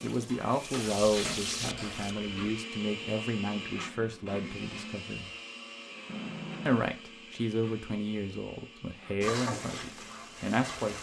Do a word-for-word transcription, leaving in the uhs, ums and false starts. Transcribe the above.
It was the Alpha Rao this happy family used to make every night which first led to the discovery. Alright, she's over twenty years old, with hair and fuzzy, and as quite